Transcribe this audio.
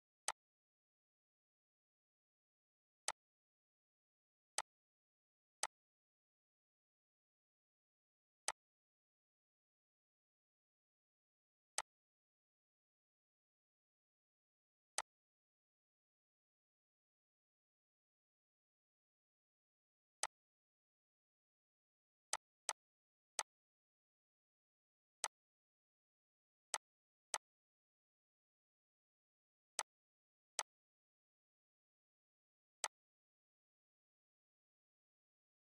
(no speech)